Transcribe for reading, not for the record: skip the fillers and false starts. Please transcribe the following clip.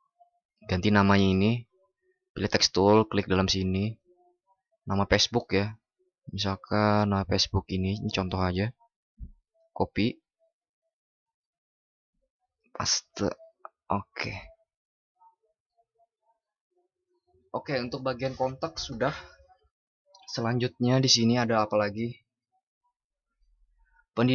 ganti namanya ini, pilih text tool, klik dalam sini, nama Facebook ya, misalkan nama Facebook ini contoh aja, copy, paste, oke. Oke, untuk bagian kontak sudah. Selanjutnya di sini ada apa lagi?